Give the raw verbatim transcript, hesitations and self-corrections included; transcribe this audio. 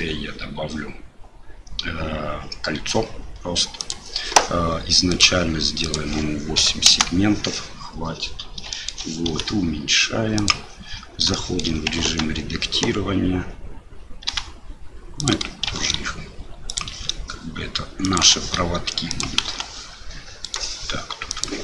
Я добавлю э, кольцо просто. Э, изначально сделаем ему восемь сегментов. Хватит. Вот, уменьшаем. Заходим в режим редактирования. Ну, это тоже их, как бы это наши проводки будут. Так, тут